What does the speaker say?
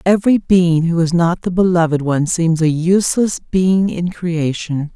Every being who is not the beloved one seems a useless being in creation.